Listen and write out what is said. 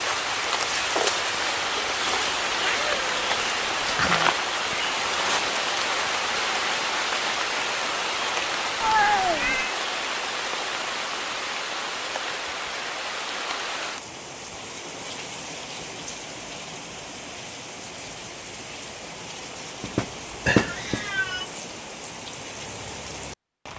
(no speech)